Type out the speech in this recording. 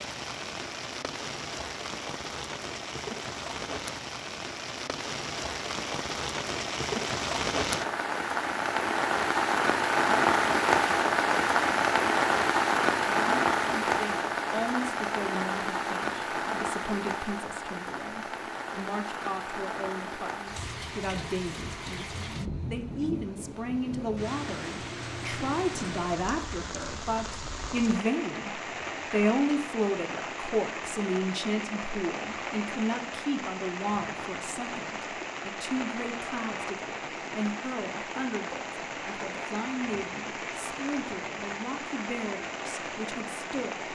Princess turned away and marched off to her own apartments without Daisy. They even sprang into the water and tried to dive after her, but in vain. They only floated like corks in the enchanted pool and could not keep under water for a second. The two great clouds together and hurled a thunderbolt at the flying maiden, splintering the rocky barriers which had stood